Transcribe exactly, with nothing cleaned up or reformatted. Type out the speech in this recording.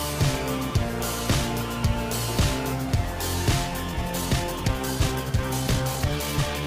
(no speech)